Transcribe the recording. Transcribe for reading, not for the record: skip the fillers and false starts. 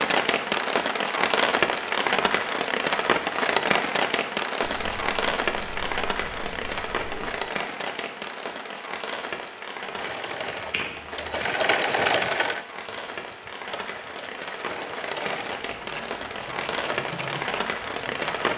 (no speech)